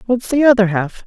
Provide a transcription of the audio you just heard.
What's the other half?